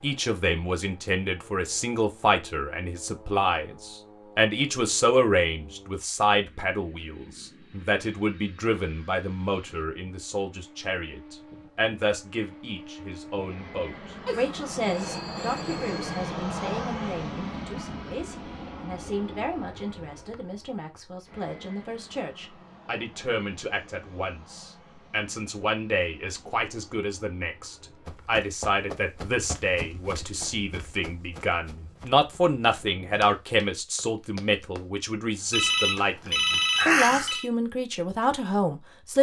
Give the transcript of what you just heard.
Each of them was intended for a single fighter and his supplies, and each was so arranged with side paddle wheels that it would be driven by the motor in the soldier's chariot, and thus give each his own boat. Rachel says Dr. Bruce has been staying in Raymond for 2 Sundays, and has seemed very much interested in Mr. Maxwell's pledge in the First Church. I determined to act at once, and since one day is quite as good as the next, I decided that this day was to see the thing begun. Not for nothing had our chemist sought the metal which would resist the lightning. The last human creature without a home